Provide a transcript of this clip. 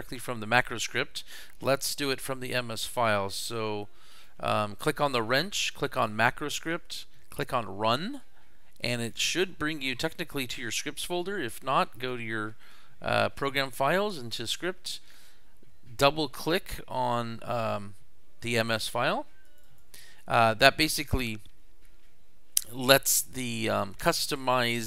directly from the macro script. Let's do it from the MS files. So click on the wrench, click on macro script, click on run, and it should bring you technically to your scripts folder. If not, go to your program files into script, double click on the MS file. That basically lets the customize